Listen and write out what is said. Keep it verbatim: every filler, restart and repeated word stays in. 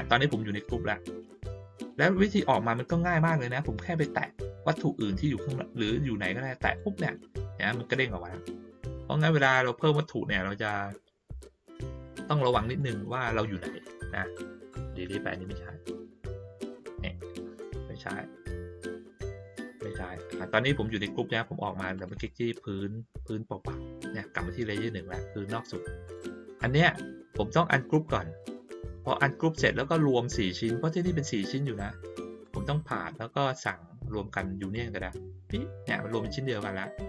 ตอนนี้ผมอยู่ในกลุ่มแล้วแล้ววิธีออกมามันก็ง่ายมากเลยนะผมแค่ไปแตะวัตถุอื่นที่อยู่ข้างหรืออยู่ไหนก็ได้แตะปุ๊บเนี่ยนะมันก็เด้งออกมาเพราะงั้นเวลาเราเพิ่มวัตถุเนี่ยเราจะต้องระวังนิดนึงว่าเราอยู่ไหนนะดีลีแปดนี้ไม่ใช่เนี่ยไม่ใช่ไม่ใช่ตอนนี้ผมอยู่ในกลุ่มนะผมออกมาแต่เมื่อกี้ที่พื้นพื้นเปล่าๆเนี่ยกลับมาที่เลเยอร์หนึ่งแล้วพื้นนอกสุดอันเนี้ยผมต้องอันกรุ๊ปก่อนพออันกรุ๊ปเสร็จแล้วก็รวมสี่ชิ้นเพราะที่นี่เป็นสี่ชิ้นอยู่นะผมต้องผ่านแล้วก็สั่งรวมกันยูเนียนกันนะเนี่ยมันรวมเป็นชิ้นเดียวกันแล้ว